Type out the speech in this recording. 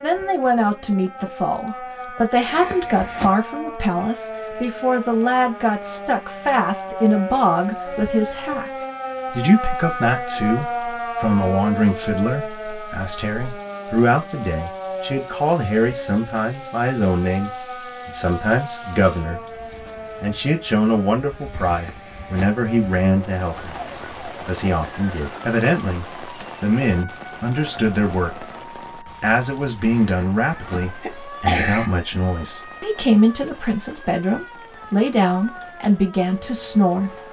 Then they went out to meet the foe, but they hadn't got far from the palace before the lad got stuck fast in a bog with his hat. "Did you pick up that too, from a wandering fiddler?" asked Harry. Throughout the day she had called Harry sometimes by his own name, and sometimes Governor, and she had shown a wonderful pride whenever he ran to help her, as he often did. Evidently the men understood their work, as it was being done rapidly and without much noise. He came into the prince's bedroom, lay down, and began to snore.